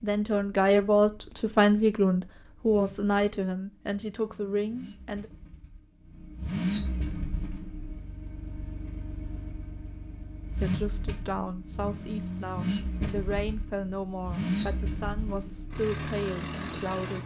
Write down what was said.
Then turned Geirbald to find Wiglund, who was nigh to him, and he took the ring and it drifted down southeast now, and the rain fell no more, but the sun was still pale and clouded.